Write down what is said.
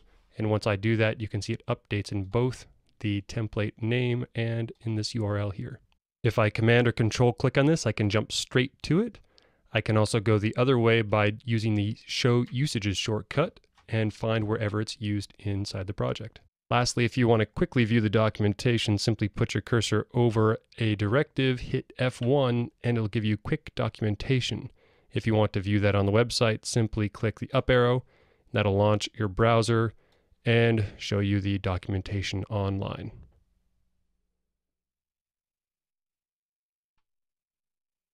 And once I do that, you can see it updates in both the template name and in this URL here. If I Command or Control click on this, I can jump straight to it. I can also go the other way by using the Show Usages shortcut and find wherever it's used inside the project. Lastly, if you want to quickly view the documentation, simply put your cursor over a directive, hit F1, and it'll give you quick documentation. If you want to view that on the website, simply click the up arrow. That'll launch your browser and show you the documentation online.